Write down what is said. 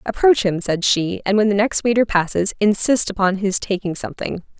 "Approach him," said she, "and when the next waiter passes, insist upon his taking something."